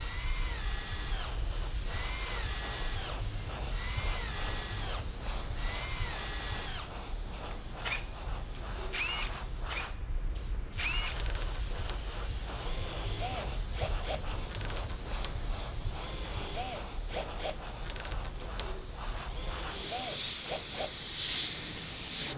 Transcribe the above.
(no speech)